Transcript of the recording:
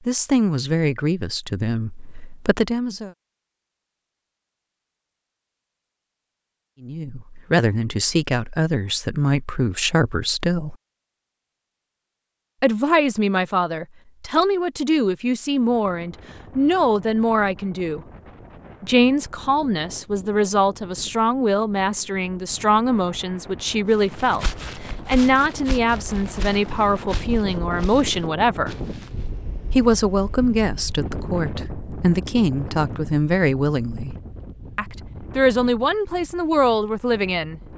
This thing was very grievous to them, but the damoiseau knew, rather than to seek out others that might prove sharper still. "Advise me, my father. Tell me what to do if you see more and know than more I can do." Jane's calmness was the result of a strong will mastering the strong emotions which she really felt, and not in the absence of any powerful feeling or emotion whatever. He was a welcome guest at the court, and the king talked with him very willingly. "There is only one place in the world worth living in,"